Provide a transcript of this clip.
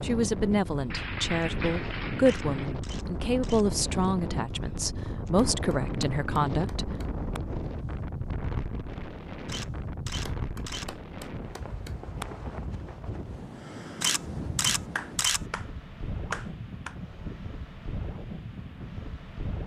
She was a benevolent, charitable, good woman, and capable of strong attachments, most correct in her conduct.